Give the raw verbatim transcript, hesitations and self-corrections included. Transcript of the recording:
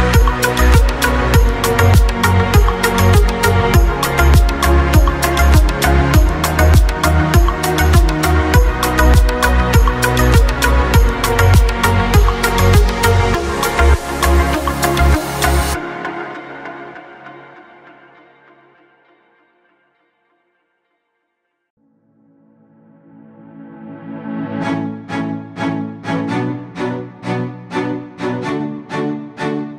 (no speech)